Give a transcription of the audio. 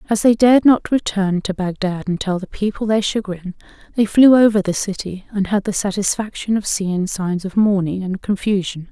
As they dared not return to Baghdad and tell the people their chagrin, they flew over the city and had the satisfaction of seeing signs of mourning and confusion.